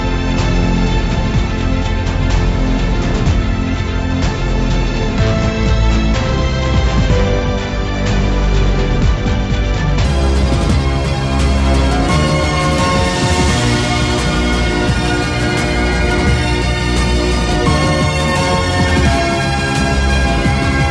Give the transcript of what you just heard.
(no speech)